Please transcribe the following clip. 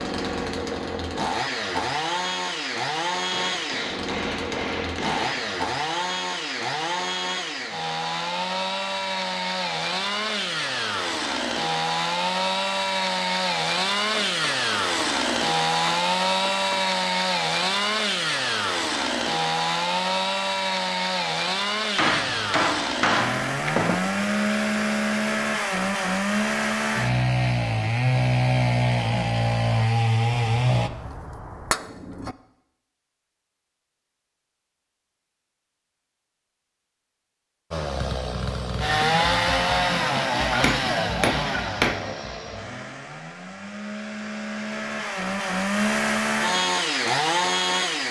(no speech)